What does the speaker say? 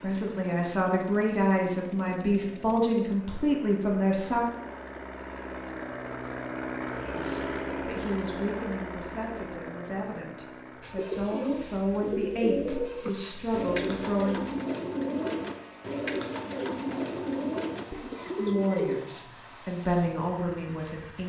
Presently I saw the great eyes of my beast bulging completely from their sockets, that he was weakening perceptibly was evident, but so also was the ape, whose struggles were growing warriors, and bending over me was an